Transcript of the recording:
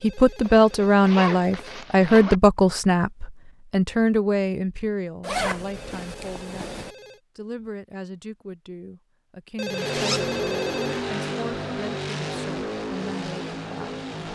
He put the belt around my life. I heard the buckle snap, and turned away imperial, my lifetime folding up. Deliberate as a duke would do, a kingdom's treasure, henceforth dedicated so, remember.